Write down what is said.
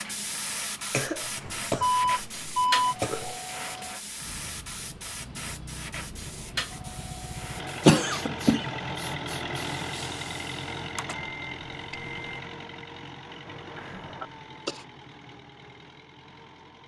(no speech)